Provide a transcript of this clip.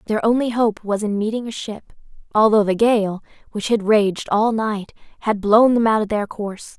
Their only hope was in meeting a ship, although the gale, which had raged all night, had blown them out of their course.